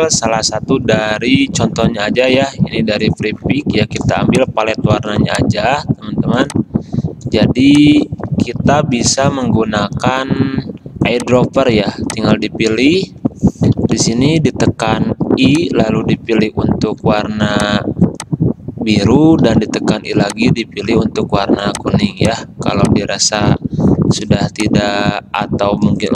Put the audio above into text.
salah satu dari contohnya aja ya. Ini dari FreePic ya, kita ambil palet warnanya aja teman-teman. Jadi kita bisa menggunakan eyedropper ya, tinggal dipilih di sini, ditekan I lalu dipilih untuk warna biru dan ditekan I lagi dipilih untuk warna kuning ya. Kalau dirasa sudah tidak atau mungkin